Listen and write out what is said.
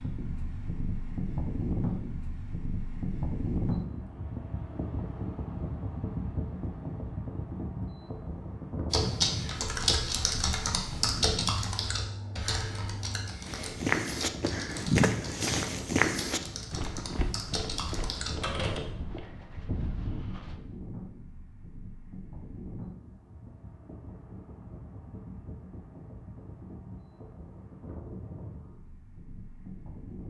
(no speech)